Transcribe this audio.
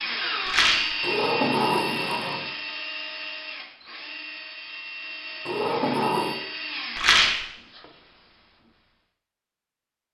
(no speech)